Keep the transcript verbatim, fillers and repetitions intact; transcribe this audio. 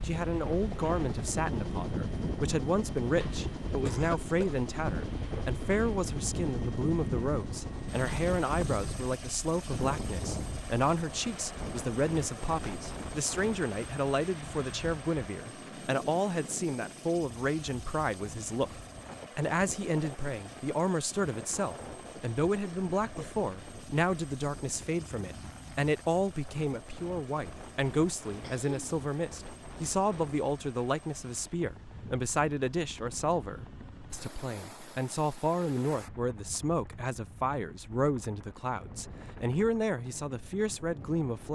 She had an old garment of satin upon her, which had once been rich, but was now frayed and tattered, and fair was her skin than the bloom of the rose, and her hair and eyebrows were like the slope of blackness, and on her cheeks was the redness of poppies. The stranger knight had alighted before the chair of Guinevere, and all had seen that full of rage and pride was his look. And as he ended praying, the armor stirred of itself, and though it had been black before, now did the darkness fade from it, and it all became a pure white, and ghostly as in a silver mist. He saw above the altar the likeness of a spear, and beside it a dish or salver, to plain, and saw far in the north where the smoke as of fires rose into the clouds, and here and there he saw the fierce red gleam of flame.